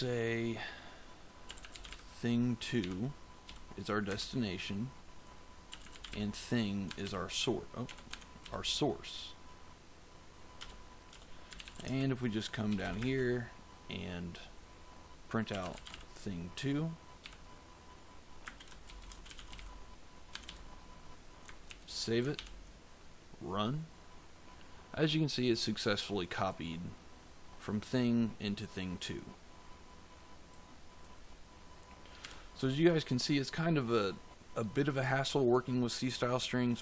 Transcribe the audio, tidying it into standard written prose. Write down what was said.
say thing 2 is our destination and thing is our source. And if we just come down here and print out thing 2, save it, run, as you can see, it's successfully copied from thing into thing 2. So as you guys can see, it's kind of a bit of a hassle working with C-style strings,